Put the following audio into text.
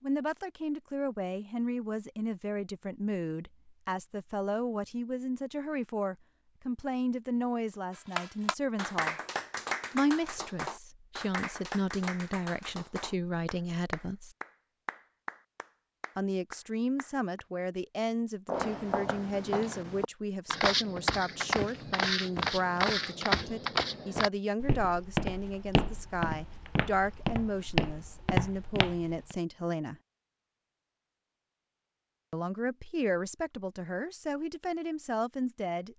When the butler came to clear away, Henry was in a very different mood; asked the fellow what he was in such a hurry for; complained of the noise last night in the servants' hall. "My mistress," she answered, nodding in the direction of the two riding ahead of us. On the extreme summit, where the ends of the two converging hedges of which we have spoken were stopped short by meeting the brow of the chalk pit, he saw the younger dog standing against the sky, dark and motionless as Napoleon at St. Helena. No longer appear respectable to her, so he defended himself instead,